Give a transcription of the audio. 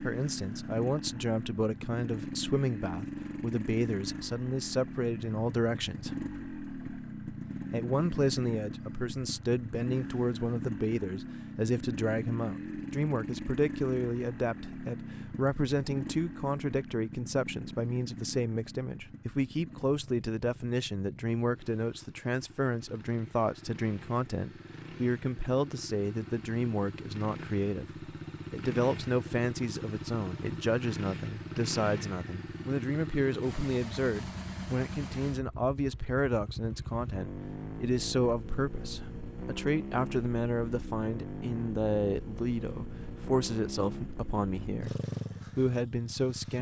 For instance, I once dreamt about a kind of swimming bath where the bathers suddenly separated in all directions. At one place on the edge, a person stood bending towards one of the bathers as if to drag him out. Dream work is particularly adept at representing two contradictory conceptions by means of the same mixed image. If we keep closely to the definition that dream work denotes the transference of dream thoughts to dream content, we are compelled to say that the dream work is not creative. It develops no fancies of its own, it judges nothing, decides nothing. When the dream appears openly absurd, when it contains an obvious paradox in its content, it is so of purpose. A trait after the manner of the find in the Lido forces itself upon me here, who had been so scant